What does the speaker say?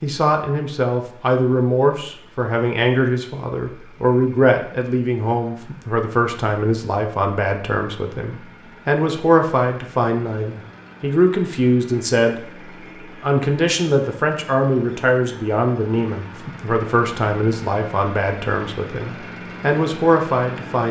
He sought in himself either remorse for having angered his father or regret at leaving home for the first time in his life on bad terms with him, and was horrified to find neither. He grew confused and said, "On condition that the French army retires beyond the Niemen for the first time in his life on bad terms with him," and was horrified to find